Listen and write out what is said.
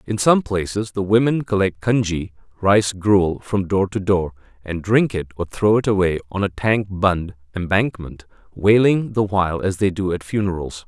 In some places, the women collect kanji, rice gruel, from door to door and drink it or throw it away on a tank bund embankment, wailing the while as they do at funerals.